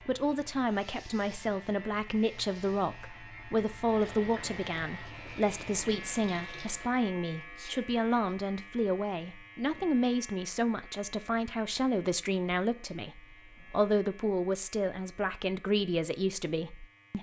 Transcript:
But all the time I kept myself in a black niche of the rock, where the fall of the water began, lest the sweet singer, espying me, should be alarmed and flee away. Nothing amazed me so much as to find how shallow the stream now looked to me, although the pool was still as black and greedy as it used to be.